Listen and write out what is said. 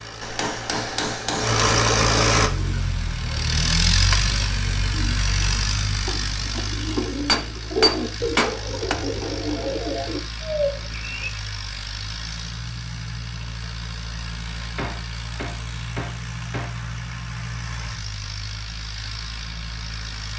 (no speech)